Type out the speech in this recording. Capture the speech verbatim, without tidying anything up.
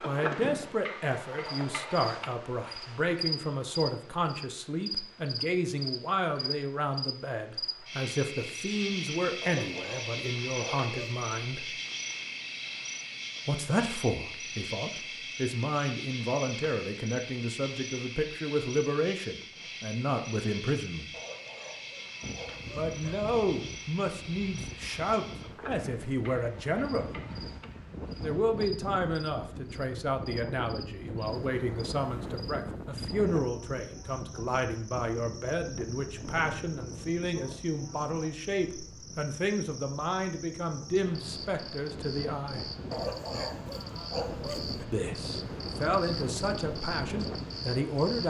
By a desperate effort, you start upright, breaking from a sort of conscious sleep and gazing wildly around the bed, as if the fiends were anywhere but in your haunted mind. "What's that for?" he thought, his mind involuntarily connecting the subject of the picture with liberation, and not with imprisonment. But no, must needs shout, as if he were a general. There will be time enough to trace out the analogy while waiting the summons to breakfast. A funeral train comes gliding by your bed, in which passion and feeling assume bodily shape, and things of the mind become dim specters to the eye. This fell into such a passion that he ordered